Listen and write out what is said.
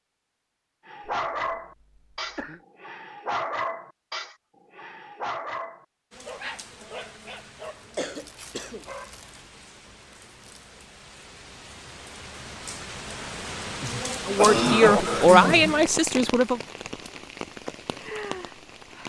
Work here, or I and my sisters would have.